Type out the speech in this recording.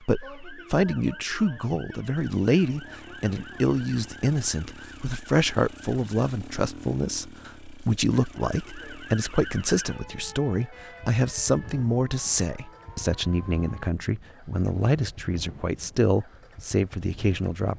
But finding you true gold, a very lady, and an ill-used innocent, with a fresh heart full of love and trustfulness, which you look like, and is quite consistent with your story, I have something more to say." Such an evening in the country, when the lightest trees are quite still, save for the occasional drop